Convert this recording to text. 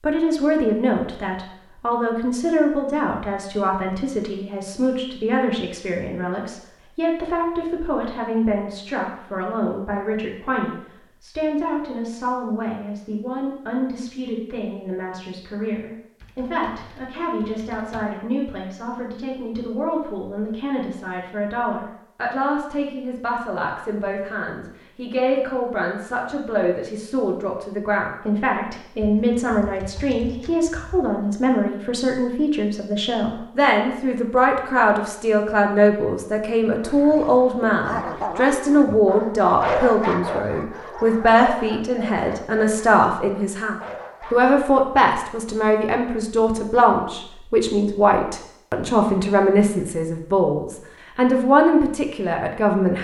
But it is worthy of note that, although considerable doubt as to authenticity has smooched the other Shakespearean relics, yet the fact of the poet having been struck for a loan by Richard Quiney stands out in a solemn way as the one undisputed thing in the master's career. In fact, a cabby just outside of New Place offered to take me to the whirlpool on the Canada side for $1. At last, taking his battle-axe in both hands, he gave Colbrand such a blow that his sword dropped to the ground. In fact, in Midsummer Night's Dream, he has called on his memory for certain features of the show. Then, through the bright crowd of steel-clad nobles, there came a tall old man, dressed in a worn, dark pilgrim's robe, with bare feet and head, and a staff in his hand. Whoever fought best was to marry the Emperor's daughter Blanche, which means white, branch off into reminiscences of balls, and of one in particular at Government